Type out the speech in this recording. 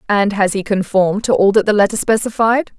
And has he conformed to all that the letter specified?